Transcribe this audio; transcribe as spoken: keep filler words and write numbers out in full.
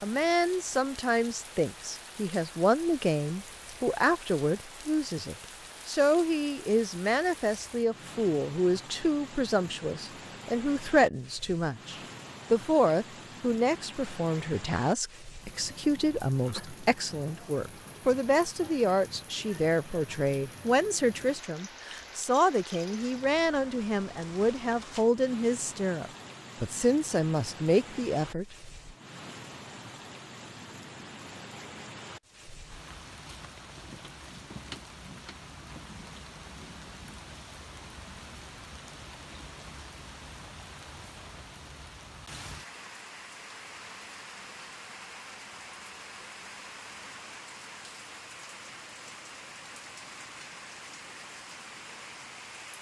A man sometimes thinks he has won the game who afterward loses it. So he is manifestly a fool who is too presumptuous and who threatens too much. The fourth, who next performed her task, executed a most excellent work. For the best of the arts she there portrayed. When Sir Tristram saw the king, he ran unto him and would have holden his stirrup. But since I must make the effort,